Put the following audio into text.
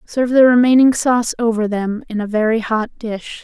Serve the remaining sauce over them in a very hot dish.